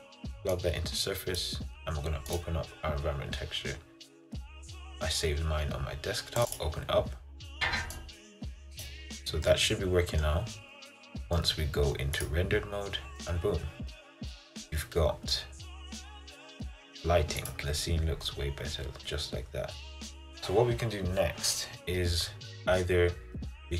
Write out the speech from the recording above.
plug that into Surface, and we're going to open up our environment texture. I saved mine on my desktop. Open up. So that should be working now. Once we go into rendered mode, and boom, we've got lighting. The scene looks way better just like that. So what we can do next is either we